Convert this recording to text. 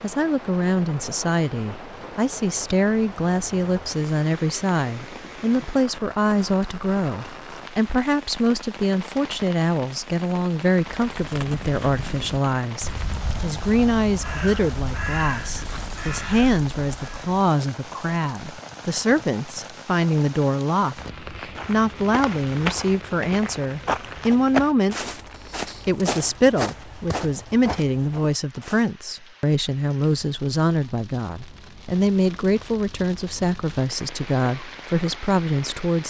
As I look around in society, I see starry, glassy ellipses on every side, in the place where eyes ought to grow, and perhaps most of the unfortunate owls get along very comfortably with their artificial eyes. His green eyes glittered like glass. His hands were as the claws of a crab. The servants, finding the door locked, knocked loudly and received for answer, in one moment, it was the spittle, which was imitating the voice of the prince. How Moses was honored by God, and they made grateful returns of sacrifices to God for his providence towards